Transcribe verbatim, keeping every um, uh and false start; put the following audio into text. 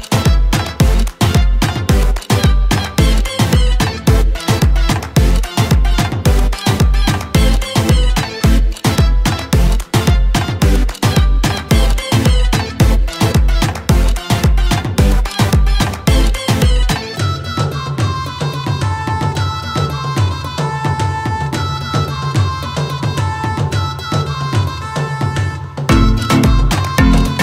(no speech)